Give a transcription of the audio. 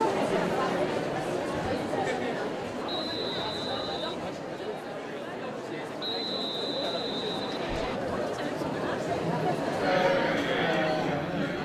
(no speech)